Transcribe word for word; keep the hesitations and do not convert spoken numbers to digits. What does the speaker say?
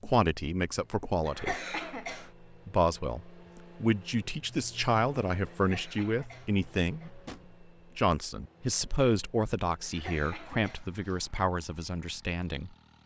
quantity makes up for quality. Boswell. Would you teach this child that I have furnished you with anything? Johnson. His supposed orthodoxy here cramped the vigorous powers of his understanding.